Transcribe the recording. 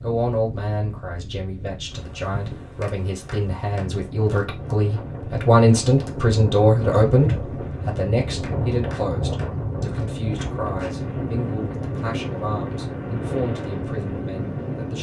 "Go on, old man," cries Jemmy Vetch to the giant, rubbing his thin hands with ill-burnt glee. At one instant the prison door had opened, at the next it had closed. The confused cries, mingled with the clashing of arms, informed the imprisoned men